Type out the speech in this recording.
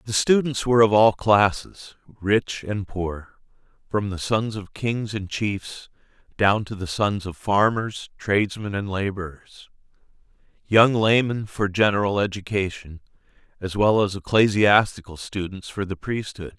The students were of all classes, rich and poor, from the sons of kings and chiefs down to the sons of farmers, tradesmen, and laborers. Young laymen for general education, as well as ecclesiastical students for the priesthood.